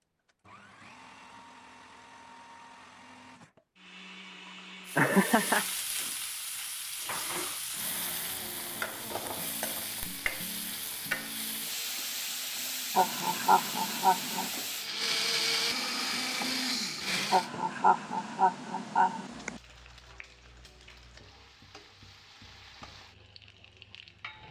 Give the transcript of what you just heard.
(no speech)